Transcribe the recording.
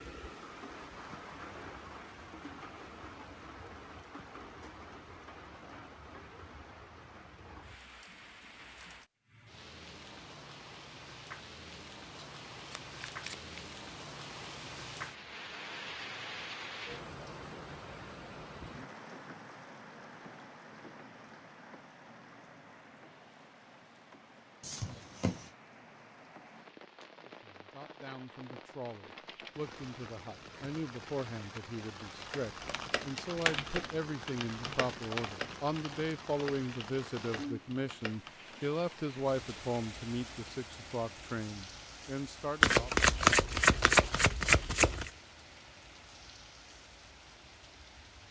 Down from the trolley, looked into the hut. I knew beforehand that he would be strict, and so I put everything into proper order. On the day following the visit of the commission, he left his wife at home to meet the 6 o'clock train, and started off.